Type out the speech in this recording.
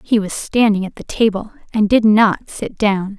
He was standing at the table and did not sit down.